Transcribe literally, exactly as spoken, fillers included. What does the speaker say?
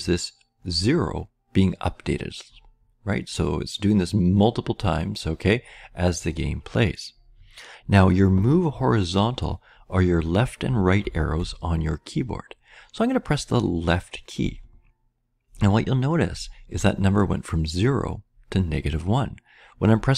this zero being updated, right? So it's doing this multiple times, okay, as the game plays. Now your move horizontal are your left and right arrows on your keyboard. So I'm going to press the left key. And what you'll notice is that number went from zero to negative one. When I'm pressing